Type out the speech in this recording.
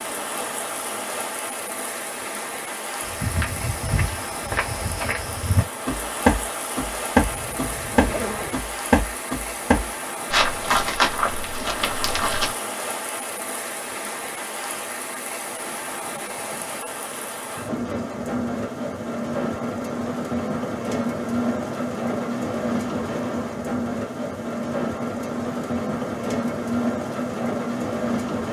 (no speech)